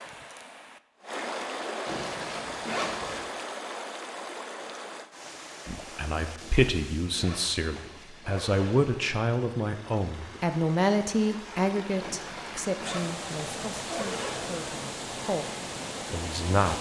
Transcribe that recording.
And I pity you sincerely, as I would a child of my own. Abnormality, aggregate, exception, monstrosity, total, whole. It is not